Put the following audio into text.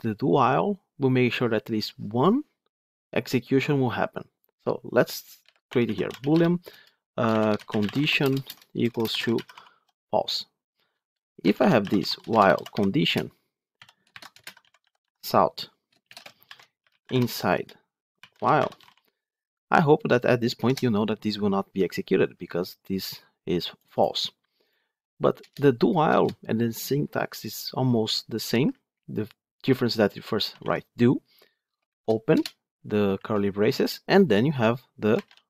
to do while, we'll make sure that at least one execution will happen. So let's create here boolean condition equals to false. If I have this while condition salt inside while, I hope that at this point you know that this will not be executed because this is false. But the do while and the syntax is almost the same. The difference that you first write do, open the curly braces, and then you have the